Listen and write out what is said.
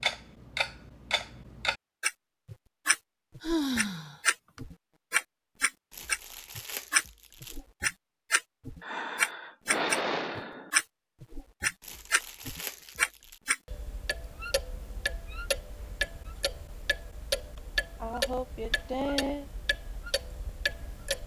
I hope you're dead.